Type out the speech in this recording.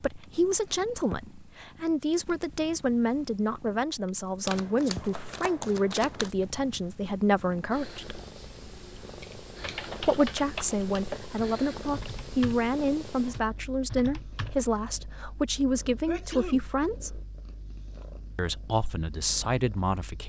But he was a gentleman, and these were the days when men did not revenge themselves on women who frankly rejected the attentions they had never encouraged. What would Jack say when, at 11 o'clock, he ran in from his bachelor's dinner, his last, which he was giving to a few friends? There is often a decided modification